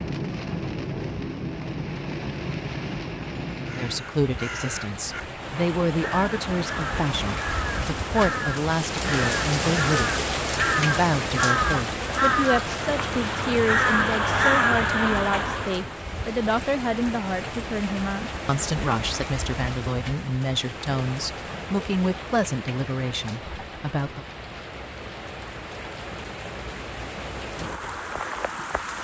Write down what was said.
Their secluded existence. They were the arbiters of fashion, the court of last appeal, and they hid it, and bowed to their fate. But he wept such big tears and begged so hard to be allowed to stay that the doctor hadn't the heart to turn him out. "Constant rush," said Mr. van der Luyden in measured tones, looking with pleasant deliberation about the